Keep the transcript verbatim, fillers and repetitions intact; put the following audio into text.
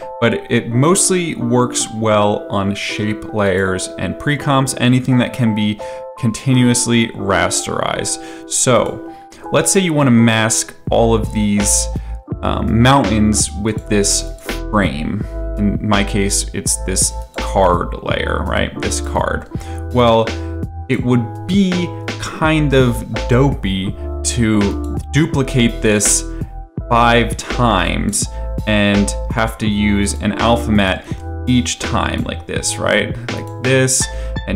but it mostly works well on shape layers and pre-comps, anything that can be continuously rasterized. So let's say you want to mask all of these um, mountains with this frame. In my case, it's this card layer, right? This card. Well, it would be kind of dopey to duplicate this five times and have to use an alpha matte each time like this, right? Like this, and